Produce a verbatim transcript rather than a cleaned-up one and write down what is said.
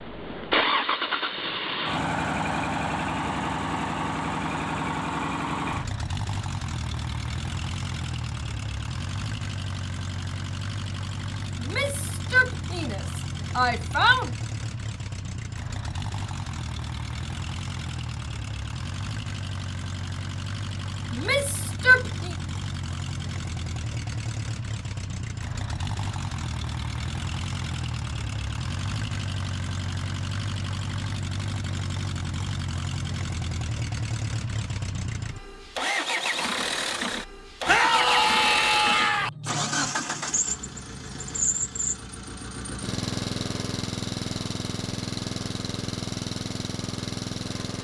Mister Penis, I found you. Mister Penis.